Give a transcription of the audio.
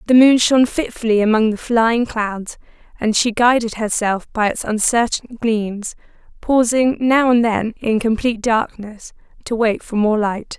The moon shone fitfully among the flying clouds, and she guided herself by its uncertain gleams, pausing now and then in complete darkness to wait for more light.